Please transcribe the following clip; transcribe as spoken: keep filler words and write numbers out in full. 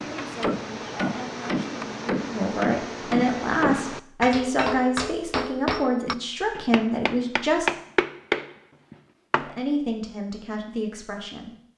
over it. And at last, as he saw Guy's face looking upwards, it struck him that it was just anything to him to catch the expression.